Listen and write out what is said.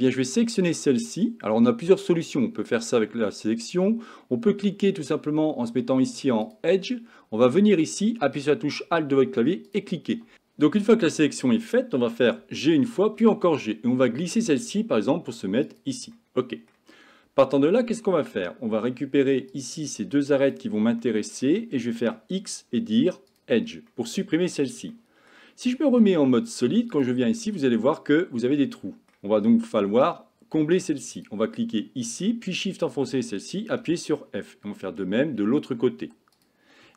Bien, je vais sélectionner celle-ci. Alors on a plusieurs solutions, on peut faire ça avec la sélection, on peut cliquer tout simplement en se mettant ici en Edge, on va venir ici, appuyer sur la touche Alt de votre clavier et cliquer. Donc une fois que la sélection est faite, on va faire G une fois, puis encore G, et on va glisser celle-ci par exemple pour se mettre ici. Ok. Partant de là, qu'est-ce qu'on va faire? On va récupérer ici ces deux arêtes qui vont m'intéresser, et je vais faire X et dire Edge pour supprimer celle-ci. Si je me remets en mode solide, quand je viens ici, vous allez voir que vous avez des trous. On va donc falloir combler celle-ci. On va cliquer ici, puis Shift enfoncé celle-ci, appuyer sur F. Et on va faire de même de l'autre côté.